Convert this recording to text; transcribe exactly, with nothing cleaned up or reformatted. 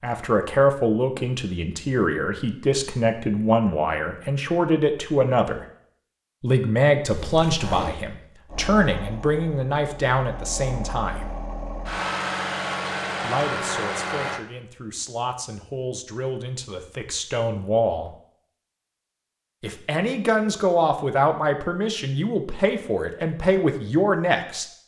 After a careful look into the interior, he disconnected one wire and shorted it to another. Ligmagta plunged by him, turning and bringing the knife down at the same time. Light of sorts filtered in through slots and holes drilled into the thick stone wall. "If any guns go off without my permission, you will pay for it, and pay with your necks,"